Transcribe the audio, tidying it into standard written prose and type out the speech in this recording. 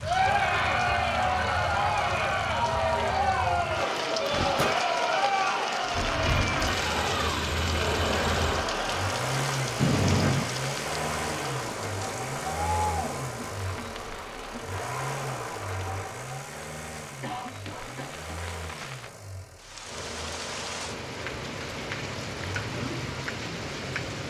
(no speech)